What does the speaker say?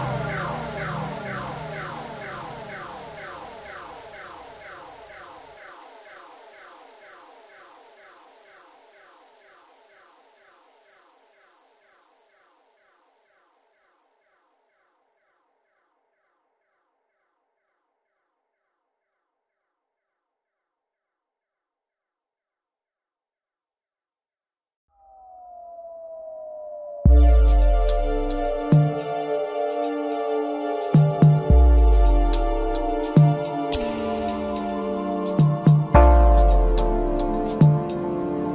(no speech)